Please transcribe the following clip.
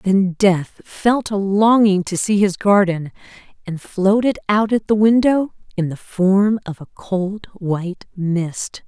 Then Death felt a longing to see his garden and floated out at the window in the form of a cold white mist.